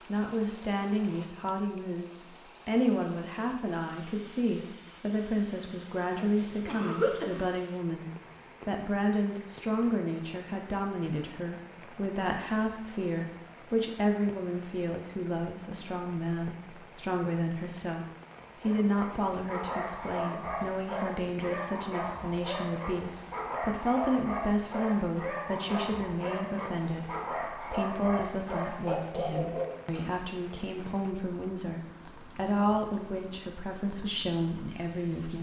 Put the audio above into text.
Notwithstanding these haughty moods, anyone with half an eye could see that the princess was gradually succumbing to the budding woman, that Brandon's stronger nature had dominated her with that half-fear which every woman feels who loves a strong man, stronger than herself. He did not follow her to explain, knowing how dangerous such an explanation would be, but felt that it was best for them both that she should remain offended, painful as the thought was to him. After we came home from Windsor, at all of which her preference was shown in every movement.